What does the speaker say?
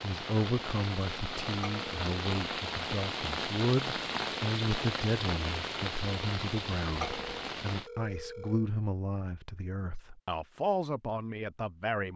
was overcome by fatigue and the weight of the darkness. Wood, as with the dead woman, had held him to the ground, and the ice glued him alive to the earth. "Thou falls upon me at the very